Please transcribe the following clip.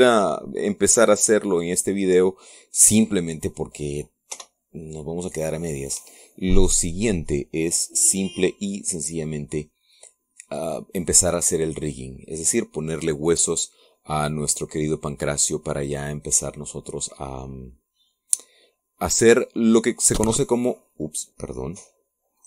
a empezar a hacerlo en este video simplemente porque nos vamos a quedar a medias. Lo siguiente es simple y sencillamente empezar a hacer el rigging, es decir, ponerle huesos a nuestro querido Pancracio para ya empezar nosotros a hacer lo que se conoce como